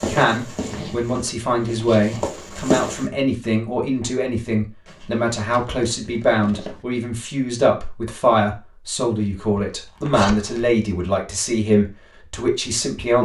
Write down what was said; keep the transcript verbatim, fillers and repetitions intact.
can, when once he find his way, come out from anything or into anything, no matter how close it be bound, or even fused up with fire, solder you call it, the man that a lady would like to see him, to which he simply answers